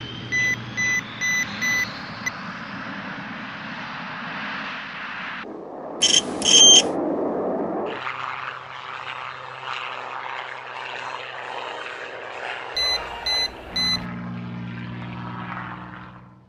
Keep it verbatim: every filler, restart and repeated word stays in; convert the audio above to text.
(no speech)